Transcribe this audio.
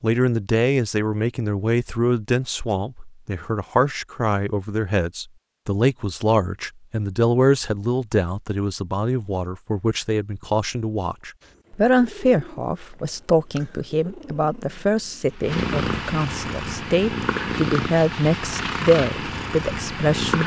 Later in the day, as they were making their way through a dense swamp, they heard a harsh cry over their heads. The lake was large, and the Delawares had little doubt that it was the body of water for which they had been cautioned to watch. Baron Fairhalf was talking to him about the first sitting of the Council of State to be held next day, with the expression